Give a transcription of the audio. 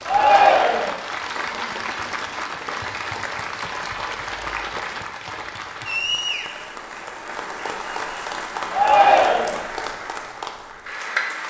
(no speech)